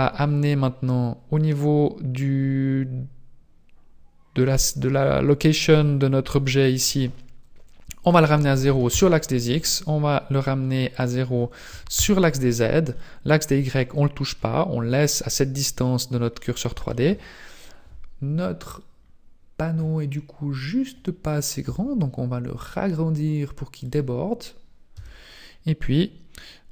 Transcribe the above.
à amener maintenant au niveau de la location de notre objet ici. On va le ramener à 0 sur l'axe des X, on va le ramener à 0 sur l'axe des Z, l'axe des Y on ne le touche pas, on laisse à cette distance de notre curseur 3D. Notre panneau est du coup juste pas assez grand, donc on va le ragrandir pour qu'il déborde. Et puis